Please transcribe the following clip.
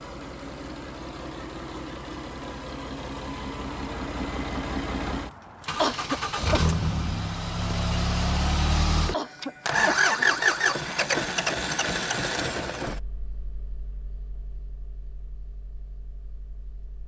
(no speech)